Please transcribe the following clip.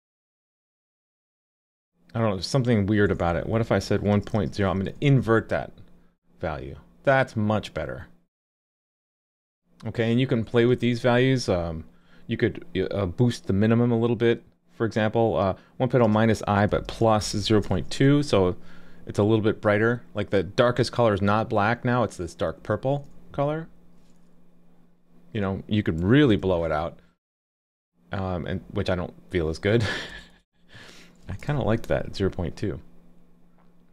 I don't know, there's something weird about it. What if I said 1.0? I'm going to invert that value. That's much better. Okay, and you can play with these values. You could boost the minimum a little bit. For example, 1 petal minus I, but plus 0.2, so it's a little bit brighter. Like the darkest color is not black now, it's this dark purple color. You know, you could really blow it out, and which I don't feel is good. I kind of liked that 0.2.